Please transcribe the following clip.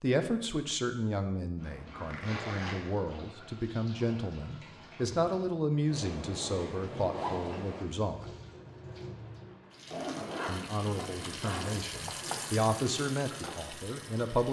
The efforts which certain young men make on entering the world to become gentlemen is not a little amusing to sober, thoughtful lookers-on. In honorable determination, the officer met the author in a public